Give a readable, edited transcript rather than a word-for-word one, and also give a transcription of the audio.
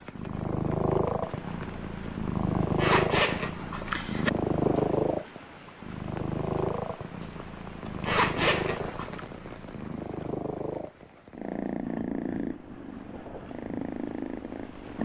(no speech)